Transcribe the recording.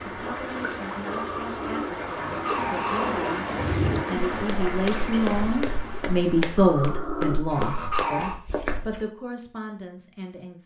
And it will be way too long, may be sold and lost. But the correspondence and anxiety